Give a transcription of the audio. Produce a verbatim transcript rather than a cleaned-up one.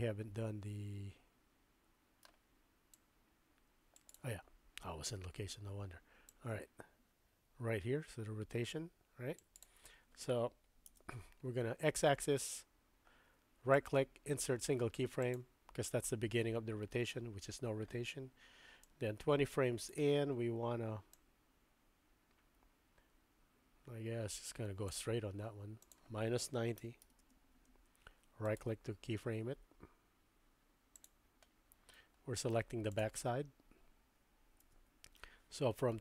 haven't done the, oh yeah, oh, it's in location, no wonder. All right, right here, so the rotation, right? So we're gonna x-axis, right click, insert single keyframe, because that's the beginning of the rotation, which is no rotation. Then twenty frames in, we wanna, I guess it's gonna go straight on that one, minus ninety. Right click to keyframe it. We're selecting the back side. So from